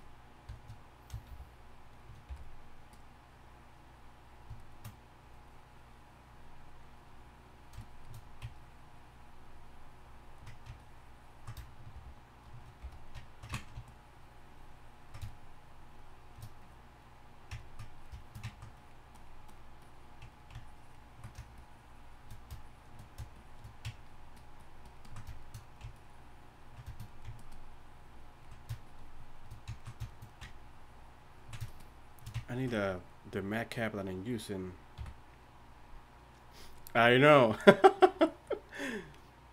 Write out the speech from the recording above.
I need the Mac cable that I'm using. I know.